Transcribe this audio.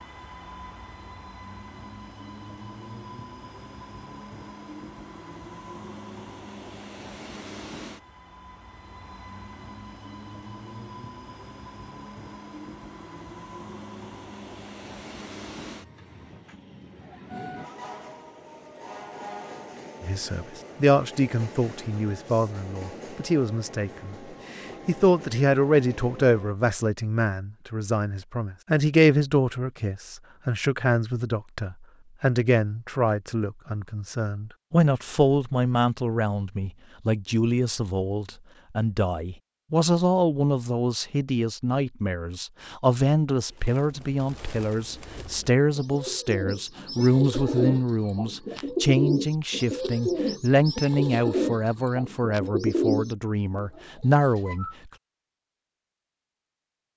his service. The Archdeacon thought he knew his father-in-law, but he was mistaken. He thought that he had already talked over a vacillating man to resign his promise, and he gave his daughter a kiss and shook hands with the doctor, and again tried to look unconcerned. Why not fold my mantle round me, like Julius of old, and die? Was it all one of those hideous nightmares of endless pillars beyond pillars, stairs above stairs, rooms within rooms, changing, shifting, lengthening out forever and forever before the dreamer, narrowing,